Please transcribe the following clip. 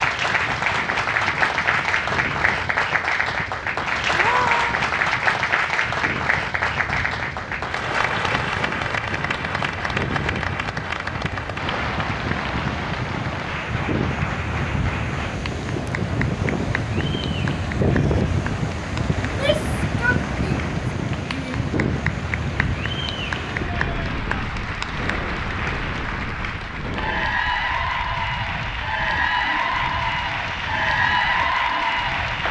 (no speech)